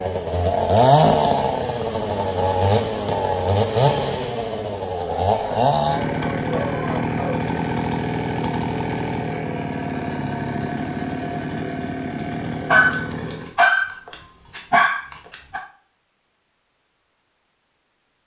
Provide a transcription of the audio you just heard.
(no speech)